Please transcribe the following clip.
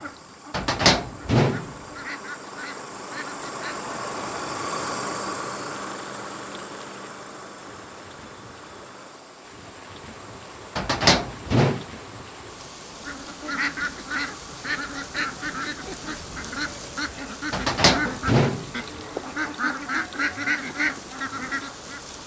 (no speech)